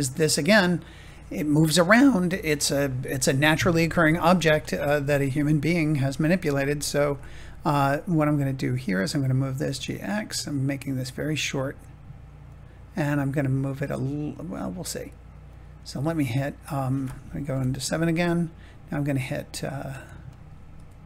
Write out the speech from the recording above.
This again, it moves around. It's a naturally occurring object that a human being has manipulated. So what I'm going to do here is I'm going to move this GX. I'm making this very short, and I'm going to move it well, we'll see. So let me hit, I'm going to go into 7 again. Now I'm going to hit